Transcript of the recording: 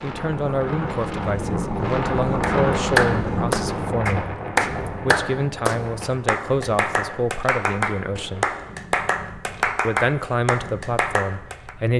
We turned on our Ruhmkorff devices and went along a coral shoal in the process of forming, which given time will someday close off this whole part of the Indian Ocean. We would then climb onto the platform and